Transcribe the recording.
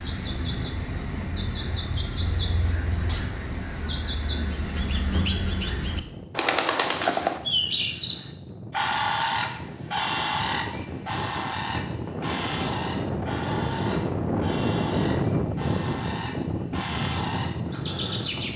(no speech)